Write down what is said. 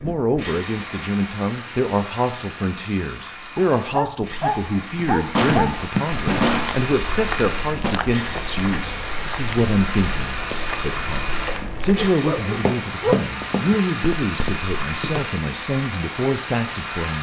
Moreover, against the German tongue, there are hostile frontiers. There are hostile people who fear German preponderance and who have set their hearts against its use. This is what I'm thinking, said Tom. Since you are looking to go to the plain, you and your bullies could put myself and my sons into 4 sacks of grain.